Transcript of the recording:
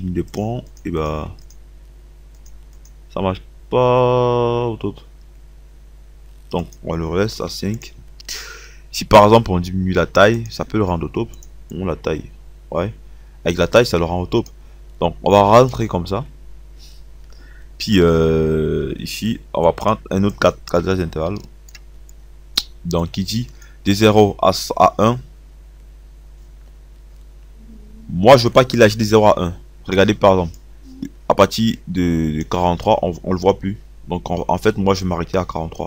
des points, et bah ça marche pas au top. Donc on le reste à 5. Si par exemple on diminue la taille, ça peut le rendre au top. On la taille, ouais, avec la taille ça le rend au top. Donc on va rentrer comme ça. Puis ici on va prendre un autre cadrage d'intervalle. Donc qui dit de 0 à 1. Moi je veux pas qu'il agisse de 0 à 1. Regardez par exemple, à partir de 43 on le voit plus. Donc en fait moi je vais m'arrêter à 43.